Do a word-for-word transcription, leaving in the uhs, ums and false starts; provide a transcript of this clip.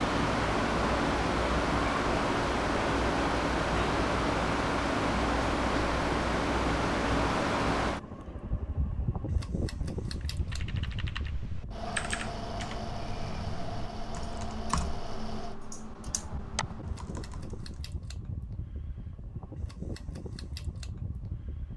(no speech)